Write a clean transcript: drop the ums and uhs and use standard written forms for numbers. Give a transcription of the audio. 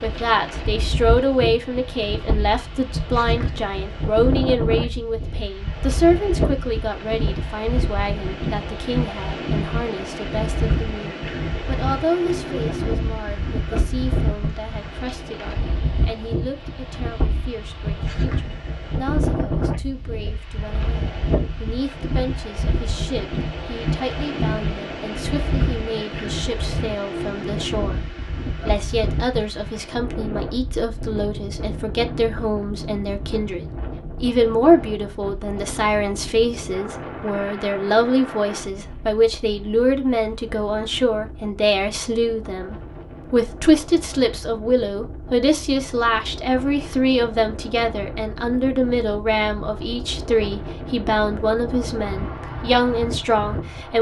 With that, they strode away from the cave and left the blind giant groaning and raging with pain. The servants quickly got ready to find his wagon that the king had and harnessed the best of the mule. But although his face was marred with the sea foam that had crusted on him, and he looked a terribly fierce great creature, Nausicaa was too brave to run away. Beneath the benches of his ship, he tightly bound them, and swiftly he made his ship sail from the shore, lest yet others of his company might eat of the lotus and forget their homes and their kindred. Even more beautiful than the sirens' faces were their lovely voices, by which they lured men to go on shore, and there slew them. With twisted slips of willow, Odysseus lashed every 3 of them together, and under the middle ram of each 3 he bound one of his men, young and strong, and